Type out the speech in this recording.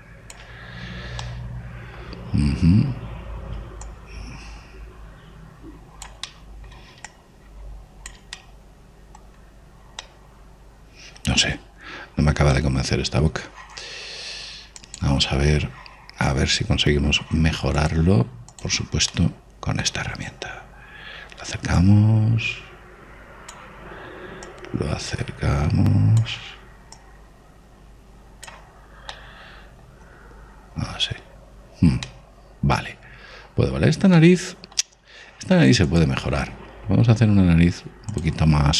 No sé, no me acaba de convencer esta boca. Vamos a ver si conseguimos mejorarlo, por supuesto, con esta herramienta. Lo acercamos, lo acercamos. Así. Vale. Puede valer esta nariz. Esta nariz se puede mejorar. Vamos a hacer una nariz un poquito más